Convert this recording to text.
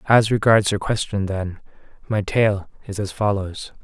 As regards your question, then, my tale is as follows.